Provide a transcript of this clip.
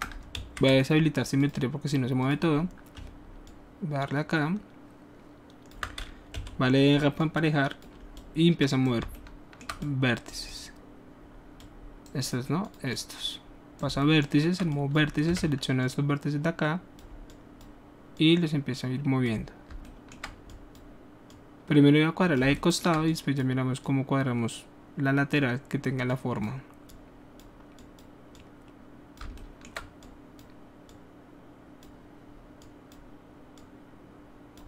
Voy a deshabilitar simetría porque si no se mueve todo. Voy a darle acá. Vale, R para emparejar. Y empiezo a mover vértices. Estos, ¿no? Estos. Paso a vértices, el modo vértices, selecciono estos vértices de acá. Y los empiezo a ir moviendo. Primero voy a cuadrar la de costado y después ya miramos cómo cuadramos la lateral que tenga la forma.